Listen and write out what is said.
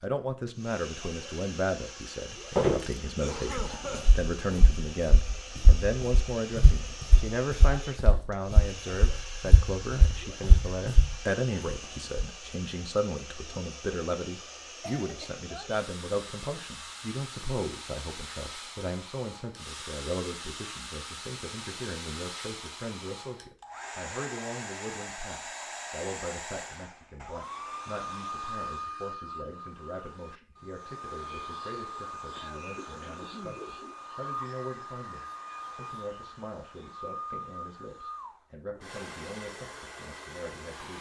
I don't want this matter between us to end badly, he said, interrupting his meditations, then returning to them again, and then once more addressing him. She never signs herself, Brown, I observed, said Clover, as she finished the letter. At any rate, he said, changing suddenly to a tone of bitter levity, you would have sent me to stab him without compunction. You don't suppose, I hope and trust, that I am so insensible to our relatives' positions as to think of interfering in your choice of friends or associates. I hurried along the woodland path, followed by the fat Mexican black, not used apparently to force his legs into rapid motion. He articulated with the greatest difficulty the answer and unexpected. How did you know where to find me? Something like a smile showed itself faintly on his lips, and represented the only effect which the familiarity had